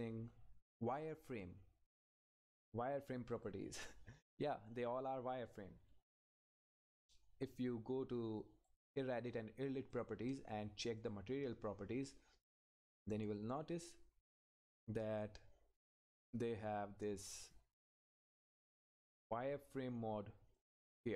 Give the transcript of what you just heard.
wireframe properties. Yeah, they all are wireframe. If you go to irradiate and irrlit properties and check the material properties, then you will notice that they have this wireframe mode here.